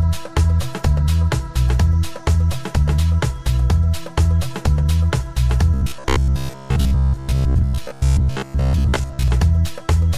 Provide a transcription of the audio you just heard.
(no speech)